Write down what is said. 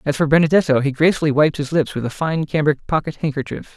As for Benedetto, he gracefully wiped his lips with a fine cambric pocket handkerchief.